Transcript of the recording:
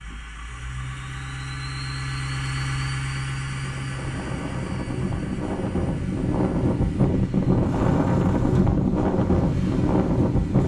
(no speech)